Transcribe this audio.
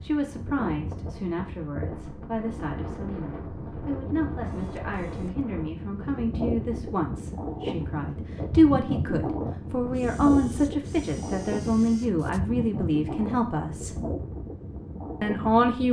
She was surprised, soon afterwards, by the sight of Selina. "I would not let Mr. Ireton hinder me from coming to you this once," she cried, "do what he could, for we are all in such a fidget that there's only you I really believe can help us." And on he